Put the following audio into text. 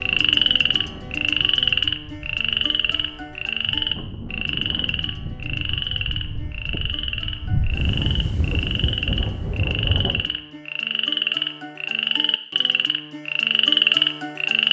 (no speech)